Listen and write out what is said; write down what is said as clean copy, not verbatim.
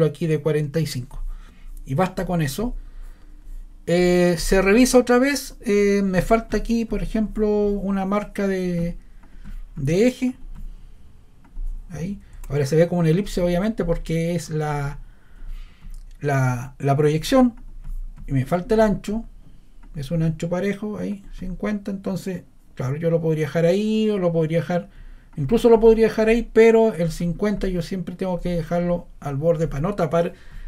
aquí de 45 y basta con eso. Se revisa otra vez. Me falta aquí, por ejemplo, una marca de eje. Ahí. Ahora se ve como una elipse, obviamente, porque es la proyección. Y me falta el ancho. Es un ancho parejo, ahí, 50. Entonces, claro, yo lo podría dejar ahí, o lo podría dejar, incluso lo podría dejar ahí, pero el 50 yo siempre tengo que dejarlo al borde para no tapar